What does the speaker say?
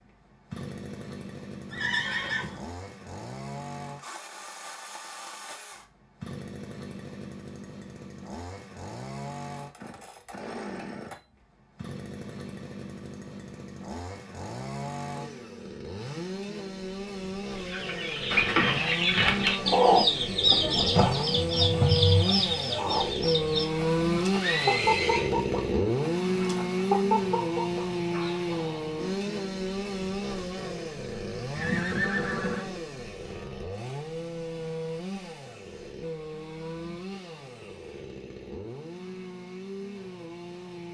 (no speech)